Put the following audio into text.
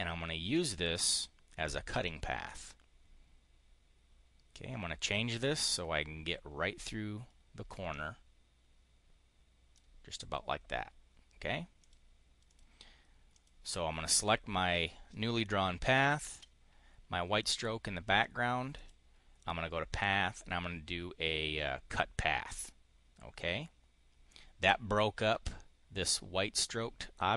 and I'm going to use this as a cutting path. Okay, I'm going to change this so I can get right through the corner, just about like that. Okay, so I'm going to select my newly drawn path, my white stroke in the background. I'm going to go to path, and I'm going to do a cut path. Okay, that broke up this white stroked object.